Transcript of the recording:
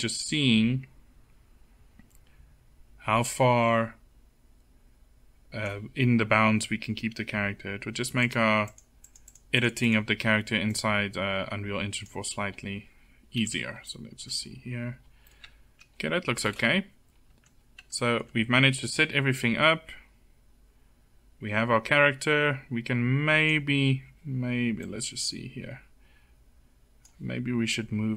just seeing how far in the bounds we can keep the character. It would just make our editing of the character inside Unreal Engine 4 slightly easier. So let's just see here. Okay, that looks okay. So we've managed to set everything up. We have our character. We can maybe let's just see here. Maybe we should move